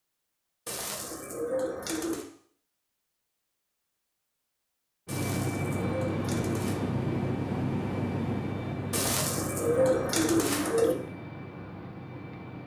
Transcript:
(no speech)